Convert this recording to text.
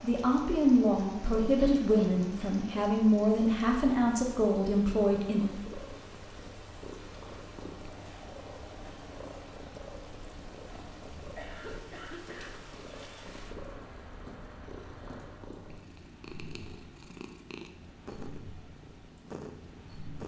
The Oppian Law prohibited women from having more than half an ounce of gold employed in it.